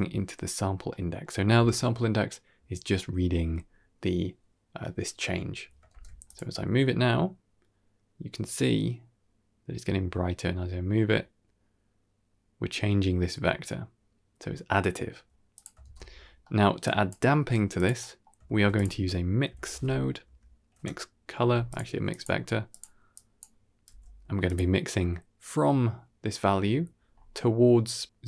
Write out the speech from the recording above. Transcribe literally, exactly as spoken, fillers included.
into the sample index. So now the sample index is just reading the uh, this change. So as I move it now, you can see that it's getting brighter, and as I move it, we're changing this vector. So it's additive. Now to add damping to this, we are going to use a mix node, mix color, actually a mix vector. I'm going to be mixing from this value towards